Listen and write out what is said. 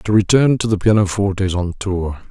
to return to the pianofortes on tour.